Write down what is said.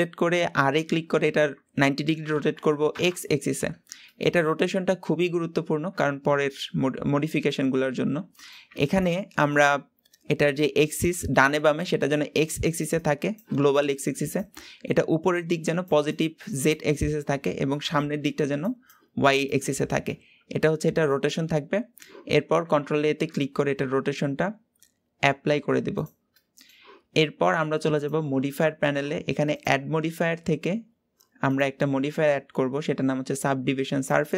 Rotate করে আরে click করে এটার 90 ডিগ্রি রোটেট করব এক্স এক্সিসে। এটা রোটেশনটা খুবই গুরুত্বপূর্ণ কারণ পরের মডিফিকেশনগুলোর জন্য। এখানে আমরা এটার যে এক্সিস ডানে বামে সেটা যেন এক্স এক্সিসে থাকে, গ্লোবাল এক্স এক্সিসে, এটা উপরের দিক যেন পজিটিভ জেড এক্সিসে থাকে এবং সামনের দিকটা যেন ওয়াই এক্সিসে থাকে। এটা হচ্ছে এটা রোটেশন থাকবে। এরপর কন্ট্রোল এতে ক্লিক করে এটার রোটেশনটা অ্যাপ্লাই করে দেব। এরপর আমরা চলে যাব মডিফায়ার প্যানেলে। এখানে অ্যাড মডিফায়ার থেকে আমরা একটা মডিফায়ার অ্যাড করব, সেটার নাম হচ্ছে সাবডিভিশন সারফেস।